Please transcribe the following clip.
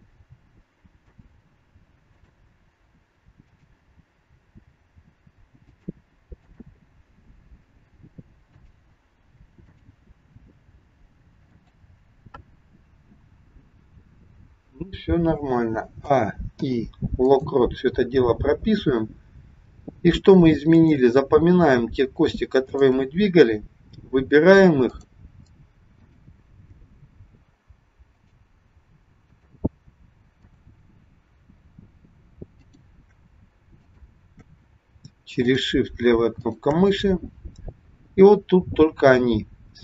Все нормально. И локрот все это дело прописываем. И что мы изменили? Запоминаем те кости, которые мы двигали. Выбираем их. Через Shift левая кнопка мыши. И вот тут только они.